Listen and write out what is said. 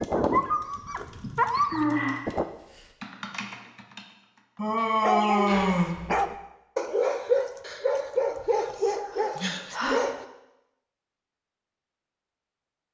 (no speech)